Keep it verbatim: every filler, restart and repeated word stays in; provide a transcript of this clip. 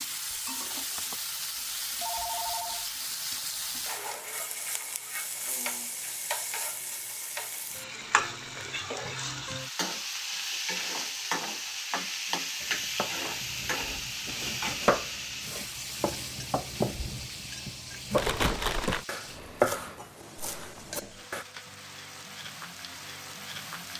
(no speech)